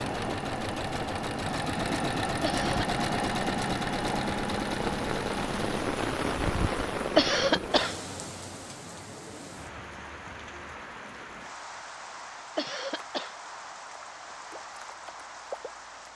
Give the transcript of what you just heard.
(no speech)